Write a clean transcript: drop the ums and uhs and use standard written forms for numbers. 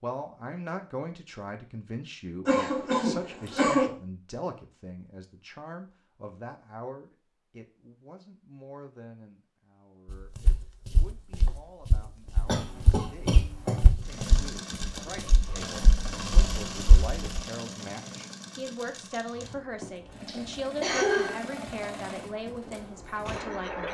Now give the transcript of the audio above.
Well, I'm not going to try to convince you of such a special and delicate thing as the charm of that hour. It wasn't more than an hour. It would be all about an hour each day. Writing table, twinkled with the light of Carol's match. He had worked steadily for her sake, and shielded her from every care that it lay within his power to lighten.